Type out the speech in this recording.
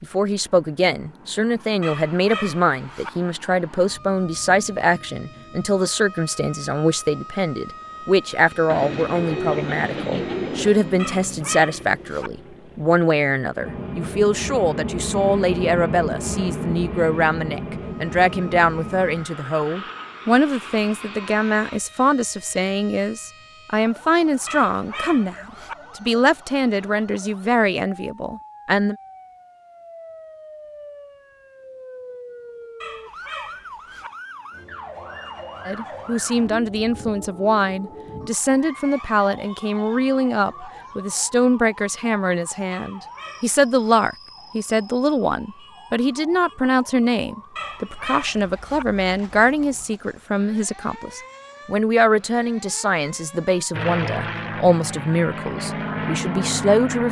Before he spoke again, Sir Nathaniel had made up his mind that he must try to postpone decisive action until the circumstances on which they depended, which, after all, were only problematical, should have been tested satisfactorily, one way or another. You feel sure that you saw Lady Arabella seize the Negro round the neck and drag him down with her into the hole? One of the things that the gamin is fondest of saying is, "I am fine and strong, come now." To be left-handed renders you very enviable, and who seemed under the influence of wine, descended from the pallet and came reeling up with a stonebreaker's hammer in his hand. He said the lark, he said the little one, but he did not pronounce her name, the precaution of a clever man guarding his secret from his accomplice. When we are returning to science as the base of wonder, almost of miracles, we should be slow to